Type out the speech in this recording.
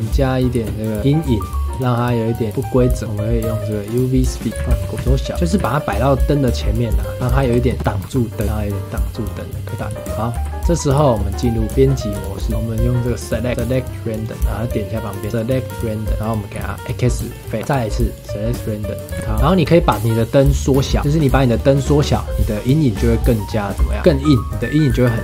加一点这个阴影，让它有一点不规则，我们会用这个 UV speed 缩小，就是把它摆到灯的前面让它有一点挡住灯，让它有点挡住灯的可以打勾。好，这时候我们进入编辑模式，我们用这个 select random， 然后点一下旁边 select random， 然后我们给它 X fade， 再一次 select random， 然后你可以把你的灯缩小，就是你把你的灯缩小，你的阴影就会更加怎么样？更硬，你的阴影就会很